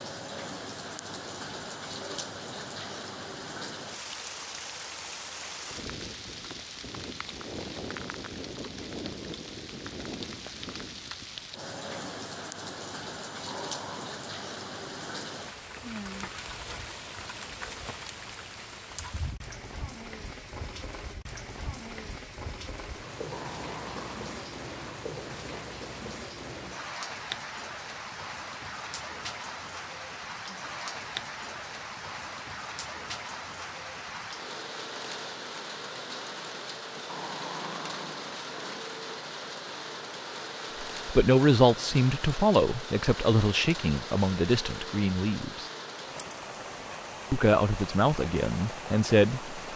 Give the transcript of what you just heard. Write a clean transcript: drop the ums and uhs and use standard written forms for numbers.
But no results seemed to follow, except a little shaking among the distant green leaves. Hookah out of its mouth again, and said,